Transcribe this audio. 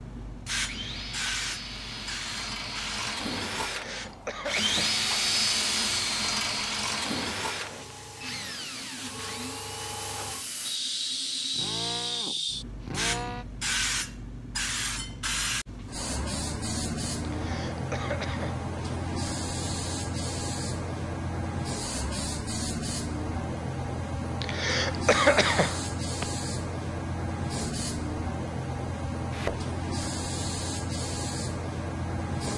(no speech)